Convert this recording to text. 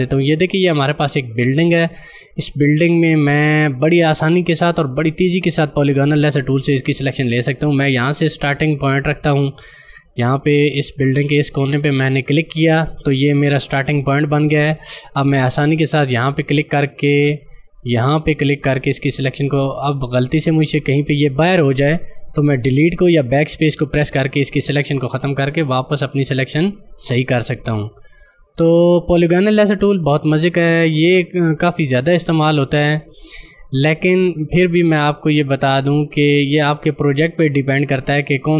तो ये देखिए, ये हमारे पास एक बिल्डिंग है। इस बिल्डिंग में मैं बड़ी आसानी के साथ और बड़ी तेज़ी के साथ पॉलीगॉनल लेसर टूल से इसकी सिलेक्शन ले सकता हूँ। मैं यहाँ से स्टार्टिंग पॉइंट रखता हूँ, यहाँ पे इस बिल्डिंग के इस कोने पे मैंने क्लिक किया तो ये मेरा स्टार्टिंग पॉइंट बन गया है। अब मैं आसानी के साथ यहाँ पे क्लिक करके इसकी सिलेक्शन को, अब गलती से मुझे कहीं पे ये बाहर हो जाए तो मैं डिलीट को या बैक स्पेस को प्रेस करके इसकी सिलेक्शन को ख़त्म करके वापस अपनी सिलेक्शन सही कर सकता हूँ। तो पॉलीगॉनल लेसर टूल बहुत मज़े का है, ये काफ़ी ज़्यादा इस्तेमाल होता है, लेकिन फिर भी मैं आपको ये बता दूं कि ये आपके प्रोजेक्ट पे डिपेंड करता है कि कौन